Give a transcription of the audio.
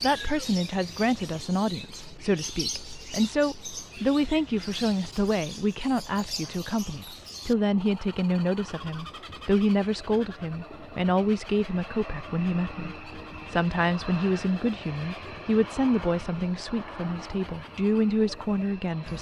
That personage has granted us an audience, so to speak, and so, though we thank you for showing us the way, we cannot ask you to accompany us." Till then he had taken no notice of him, though he never scolded him, and always gave him a kopeck when he met him. Sometimes, when he was in good humor, he would send the boy something sweet from his table, drew into his corner again for